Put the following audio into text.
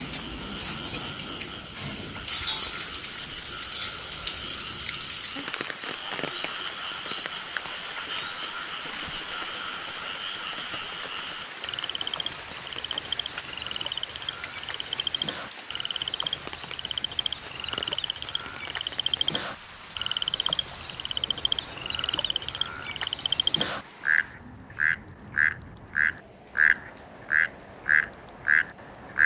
(no speech)